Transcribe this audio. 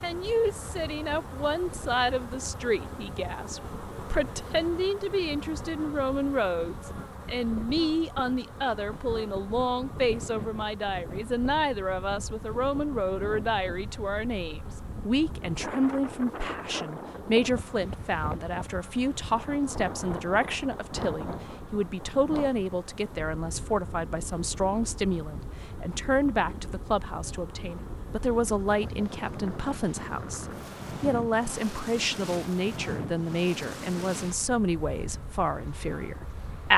And you sitting up one side of the street, he gasped, pretending to be interested in Roman roads, and me on the other pulling a long face over my diaries, and neither of us with a Roman road or a diary to our names. Weak and trembling from passion, Major Flint found that after a few tottering steps in the direction of Tilling, he would be totally unable to get there unless fortified by some strong stimulant, and turned back to the clubhouse to obtain it. But there was a light in Captain Puffin's house. He had a less impressionable nature than the Major, and was in so many ways far inferior.